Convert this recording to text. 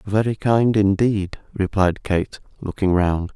"Very kind indeed," replied Kate, looking round.